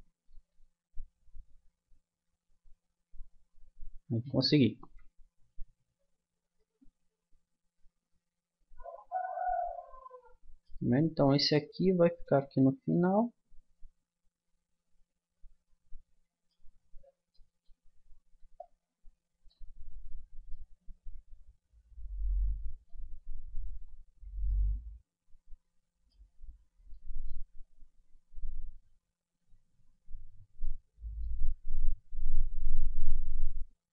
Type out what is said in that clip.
Aí, consegui. Então esse aqui vai ficar aqui no final.